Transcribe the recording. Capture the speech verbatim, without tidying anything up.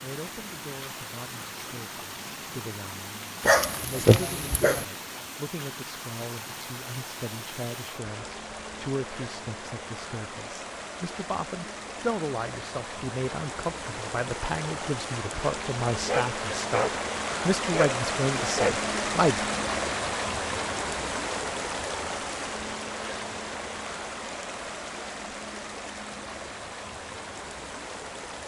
They had opened the door to Bobby's escape to the lounge, and they stood inside, looking at the sprawl of the two unsteady childish girls, two or three steps up the staircase. Mister Boffin, don't allow yourself to be made uncomfortable by the pang it gives me to part from my staff and stock. Mister Wegman's going to say, my